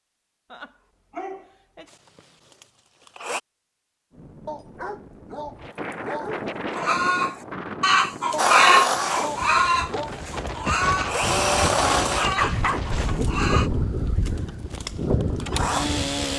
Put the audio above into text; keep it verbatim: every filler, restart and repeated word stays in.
It's...